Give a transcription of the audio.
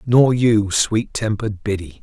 nor you, sweet-tempered Biddy.